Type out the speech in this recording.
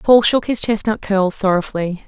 Paul shook his chestnut curls sorrowfully.